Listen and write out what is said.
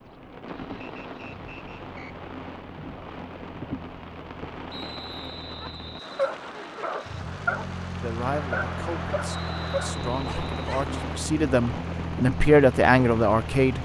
The arrival of Copeland's strong hand of archers preceded them and appeared at the angle of the arcade.